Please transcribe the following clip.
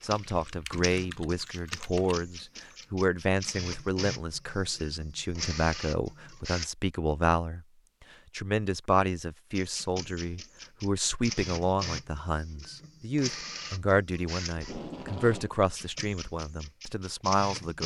Some talked of grey, bewhiskered hordes who were advancing with relentless curses and chewing tobacco with unspeakable valor. Tremendous bodies of fierce soldiery who were sweeping along like the Huns. The youth, on guard duty one night, conversed across the stream with one of them, to the smiles of the